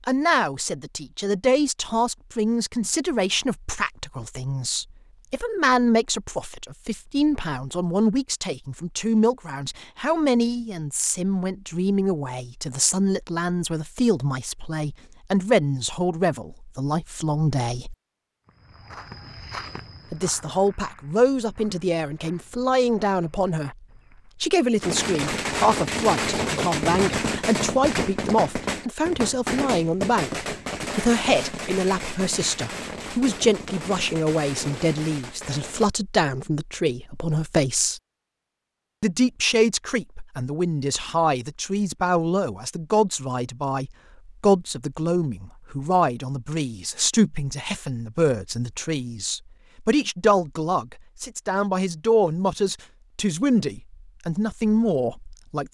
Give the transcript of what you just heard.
"And now," said the teacher, "the day's task brings consideration of practical things. If a man makes a profit of £15 on 1 week's taking from 2 milk rounds, how many—" And Sim went dreaming away to the sunlit lands where the field mice play, and wrens hold revel the lifelong day. At this the whole pack rose up into the air and came flying down upon her. She gave a little scream, half of fright and half of anger, and tried to beat them off, and found herself lying on the bank, with her head in the lap of her sister, who was gently brushing away some dead leaves that had fluttered down from the tree upon her face. The deep shades creep, and the wind is high, the trees bow low as the gods ride by, gods of the gloaming, who ride on the breeze, stooping to heaven the birds and the trees. But each dull glug sits down by his door and mutters, "'Tis windy," and nothing more, like